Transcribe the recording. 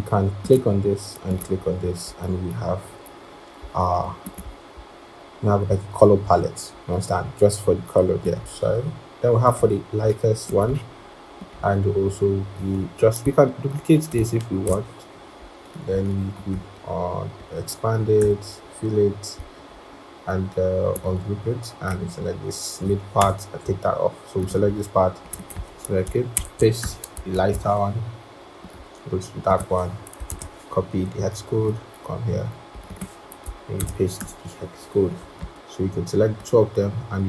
You can click on this and click on this, and we have like a color palette. You understand? Just for the color there. So then we have for the lightest one, and also we can duplicate this if we want. Then we could expand it, fill it, and ungroup it, and select this mid part and take that off. So we select this part, select it, paste the lighter one, go to the dark one, copy the hex code, come here and you paste the hex code. So you can select two of them and